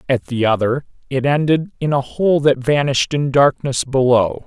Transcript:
At the other, it ended in a hole that vanished in darkness below.